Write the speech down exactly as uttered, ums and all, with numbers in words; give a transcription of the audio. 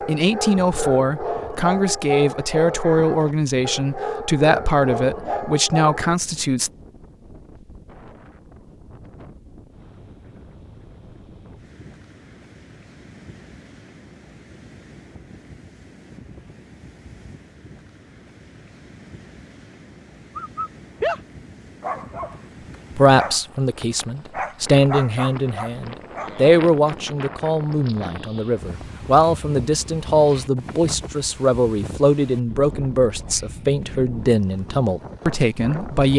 In eighteen oh four, Congress gave a territorial organization to that part of it, which now constitutes Perhaps from the casement, standing hand in hand, they were watching the calm moonlight on the river, while from the distant halls the boisterous revelry floated in broken bursts of faint-heard din and tumult. Were taken by